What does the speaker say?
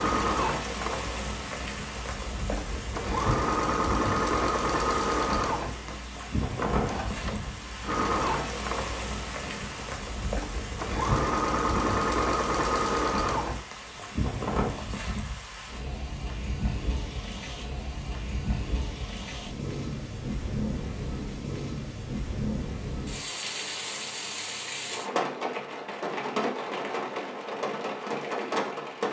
(no speech)